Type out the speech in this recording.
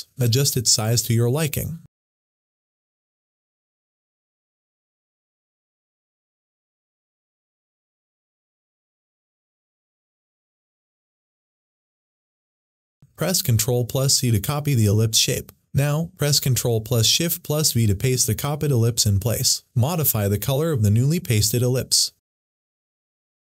Adjust its size to your liking. Press Ctrl+C to copy the ellipse shape. Now, press Ctrl+Shift+V to paste the copied ellipse in place. Modify the color of the newly pasted ellipse.